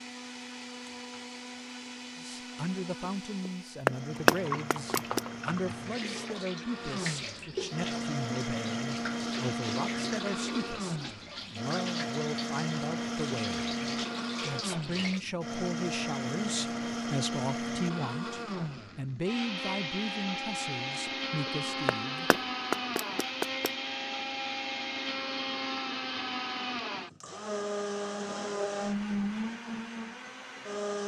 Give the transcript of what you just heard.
Under the fountains and under the graves, under floods that are deepest, which Neptune will bear, over rocks that are steepest, love will find out the way. And spring shall pour his showers, as oft he wont, and bathe thy breathing tresses, meekest Eve.